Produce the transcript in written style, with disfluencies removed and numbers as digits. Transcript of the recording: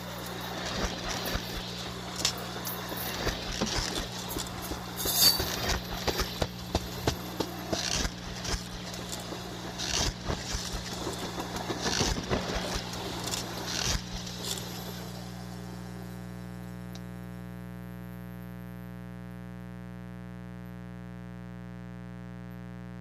(no speech)